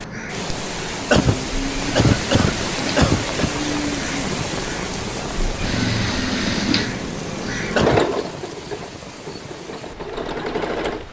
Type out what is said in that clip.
(no speech)